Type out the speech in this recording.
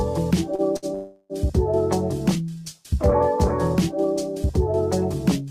(no speech)